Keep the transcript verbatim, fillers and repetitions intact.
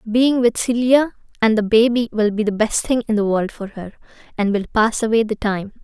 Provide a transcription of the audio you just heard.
Being with Celia and the baby will be the best thing in the world for her and will pass away the time.